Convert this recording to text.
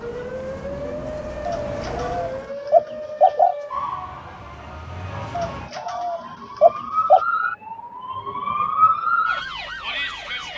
(no speech)